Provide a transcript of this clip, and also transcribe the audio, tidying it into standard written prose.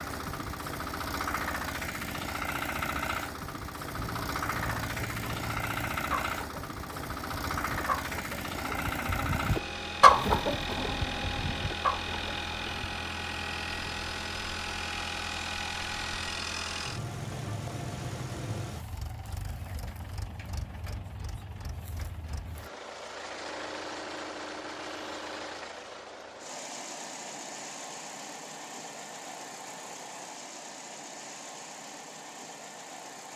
(no speech)